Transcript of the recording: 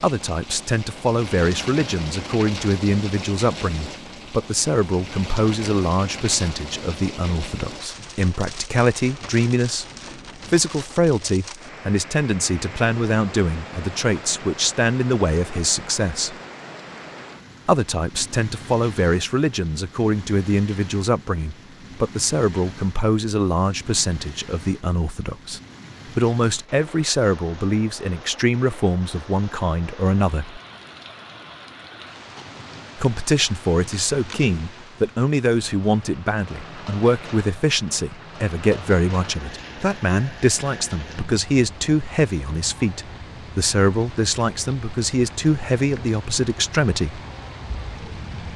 Other types tend to follow various religions according to the individual's upbringing, but the cerebral composes a large percentage of the unorthodox. Impracticality, dreaminess, physical frailty, and his tendency to plan without doing are the traits which stand in the way of his success. Other types tend to follow various religions according to the individual's upbringing, but the cerebral composes a large percentage of the unorthodox. But almost every cerebral believes in extreme reforms of one kind or another. Competition for it is so keen that only those who want it badly and work with efficiency ever get very much of it. That man dislikes them because he is too heavy on his feet. The cerebral dislikes them because he is too heavy at the opposite extremity.